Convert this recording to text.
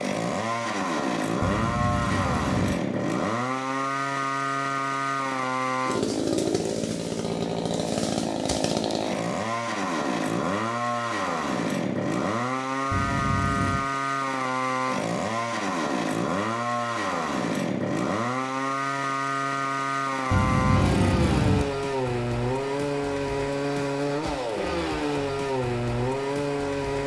(no speech)